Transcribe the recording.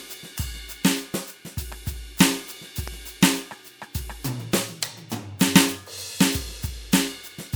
(no speech)